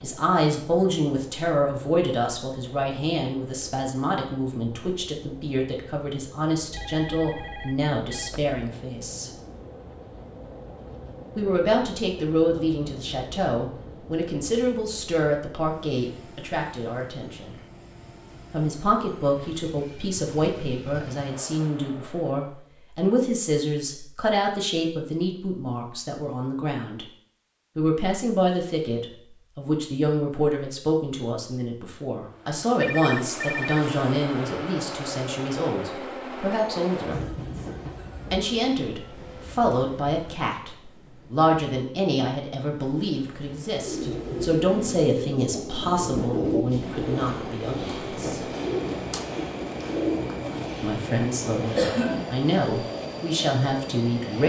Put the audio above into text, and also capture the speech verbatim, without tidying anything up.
His eyes, bulging with terror, avoided us, while his right hand, with a spasmodic movement, twitched at the beard that covered his honest, gentle, now despairing face. We were about to take the road leading to the chateau, when a considerable stir at the park gate attracted our attention. From his pocket-book he took a piece of white paper, as I had seen him do before, and with his scissors cut out the shape of the neat boot marks that were on the ground. We were passing by the thicket, of which the young reporter had spoken to us the minute before. I saw at once that the Donjon Inn was at least two centuries old, perhaps older. And she entered, followed by a cat, larger than any I had ever believed could exist. So don't say a thing is possible when it could not be otherwise. My friend slowly, I know we shall have to eat